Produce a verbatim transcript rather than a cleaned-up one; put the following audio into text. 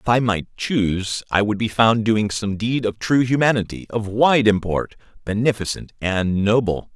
If I might choose, I would be found doing some deed of true humanity, of wide import, beneficent and noble.